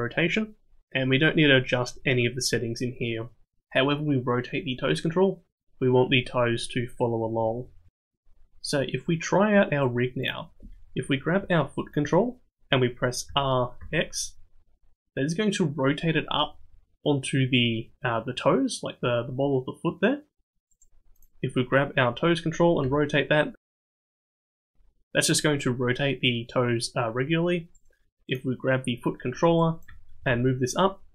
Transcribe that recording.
rotation, and we don't need to adjust any of the settings in here. However we rotate the toes control, we want the toes to follow along. So if we try out our rig now, if we grab our foot control and we press RX, that is going to rotate it up onto the toes, like the ball of the foot there. If we grab our toes control and rotate that, that's just going to rotate the toes regularly. If we grab the foot controller and move this up,